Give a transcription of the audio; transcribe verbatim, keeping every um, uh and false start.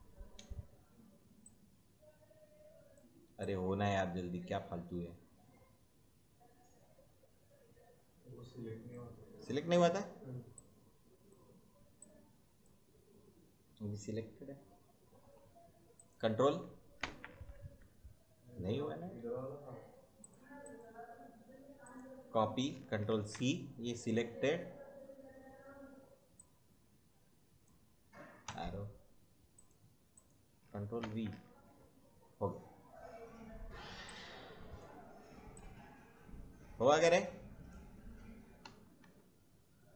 अरे होना है यार जल्दी, क्या फालतू है। सिलेक्ट नहीं हुआ था, अभी सिलेक्टेड है। कंट्रोल नहीं हुआ ना, कॉपी कंट्रोल सी, ये सिलेक्टेड एरो कंट्रोल वी हो गया। हुआ क्या रे?